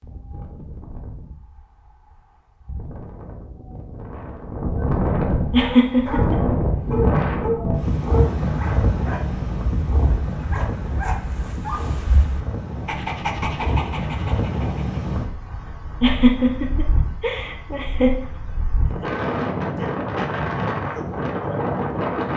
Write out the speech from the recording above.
(no speech)